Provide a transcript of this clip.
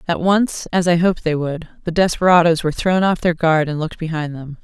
At once, as I hoped they would, the desperadoes were thrown off their guard and looked behind them.